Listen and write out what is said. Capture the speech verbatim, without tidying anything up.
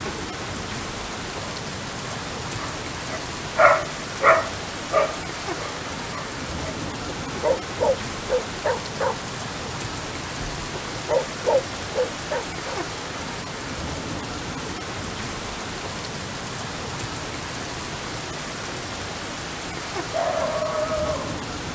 (no speech)